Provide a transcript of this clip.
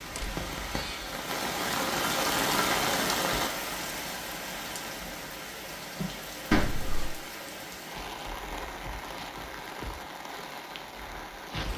(no speech)